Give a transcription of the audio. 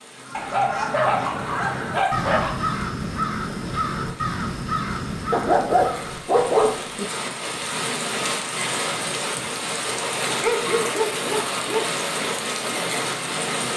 (no speech)